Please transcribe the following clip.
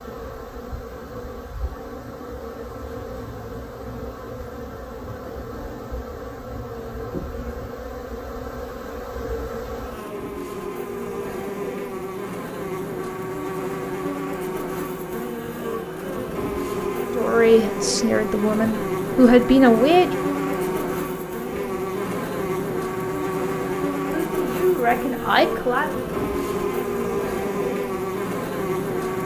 Dory, sneered the woman, who had been awake. Who do you reckon I clapped?